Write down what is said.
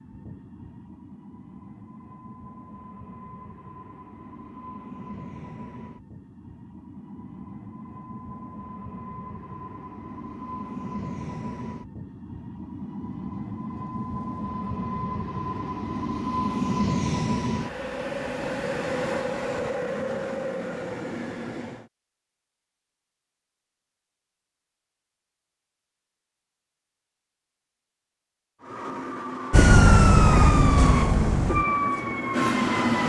(no speech)